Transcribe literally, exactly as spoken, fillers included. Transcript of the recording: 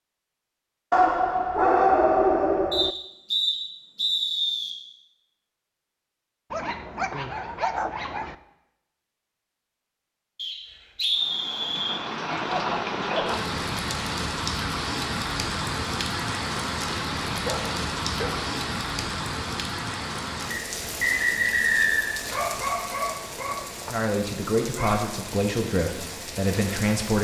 to the great deposits of glacial drift that have been transported